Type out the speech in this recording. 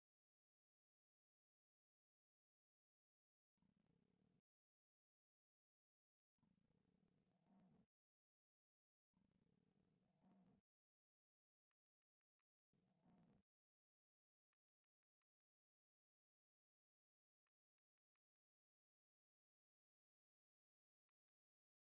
(no speech)